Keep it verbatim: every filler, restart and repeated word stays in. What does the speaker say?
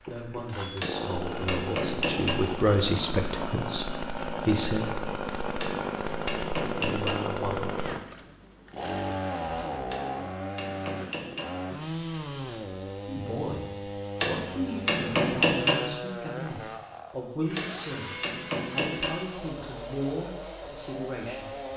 No wonder this old man walks a tube with rosy spectacles, he said. Boy, what were you doing of weird service and entitled to more consideration?